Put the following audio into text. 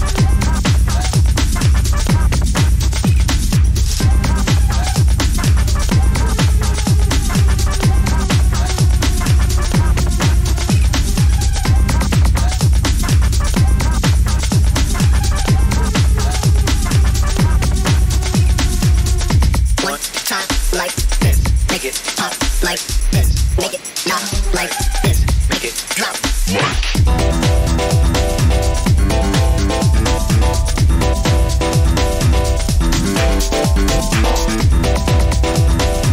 (no speech)